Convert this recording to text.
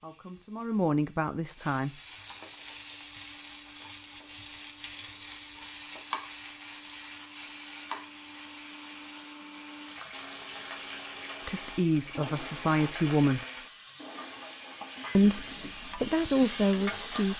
I'll come tomorrow morning about this time. Ease of a society woman. But that also was stupid.